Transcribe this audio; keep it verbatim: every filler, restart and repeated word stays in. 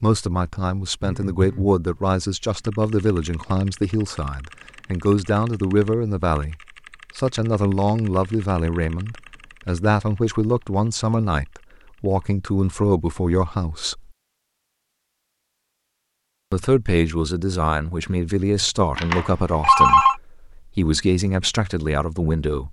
Most of my time was spent in the great wood that rises just above the village and climbs the hillside, and goes down to the river in the valley. Such another long, lovely valley, Raymond, as that on which we looked one summer night, walking to and fro before your house. The third page was a design which made Villiers start and look up at Austin. He was gazing abstractedly out of the window,